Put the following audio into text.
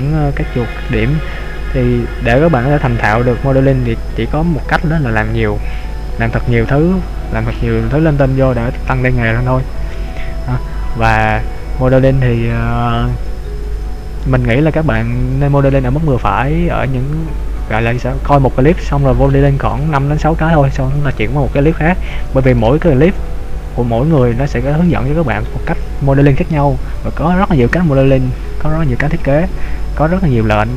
các chuột điểm. Thì để các bạn có thể thành thạo được modeling thì chỉ có một cách đó là làm thật nhiều thứ lên tên vô để tăng tay nghề lên thôi. Và modeling thì mình nghĩ là các bạn nên modeling ở mức vừa phải, ở những gọi là sẽ coi một clip xong rồi modeling khoảng 5 đến 6 cái thôi, xong là chuyển qua một cái clip khác, bởi vì mỗi cái clip của mỗi người nó sẽ có hướng dẫn cho các bạn một cách modeling khác nhau, và có rất là nhiều cách modeling, có rất là nhiều cách thiết kế, có rất là nhiều lệnh